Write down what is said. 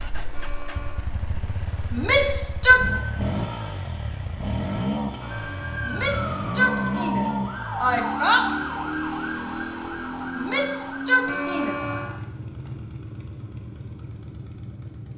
Mr. Penis, I found Mr. Penis.